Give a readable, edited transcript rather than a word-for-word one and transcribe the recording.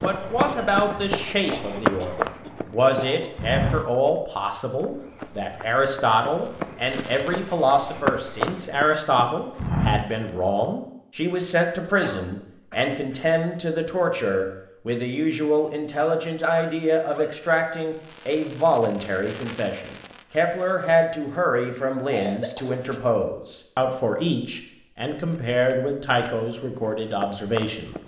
But what about the shape of the order? Was it, after all, possible that Aristotle and every philosopher since Aristotle had been wrong? She was sent to prison and condemned to the torture with the usual intelligent idea of extracting a voluntary confession. Kepler had to hurry from Linz to interpose, out for each, and compared with Tycho's recorded observations.